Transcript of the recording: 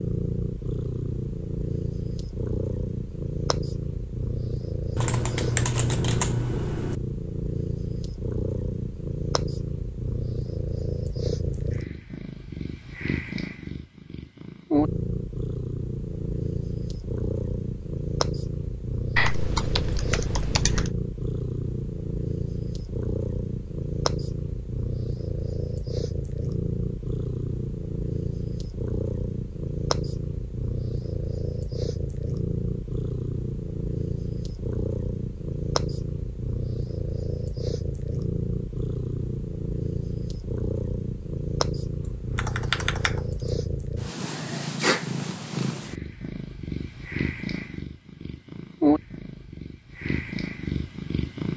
(no speech)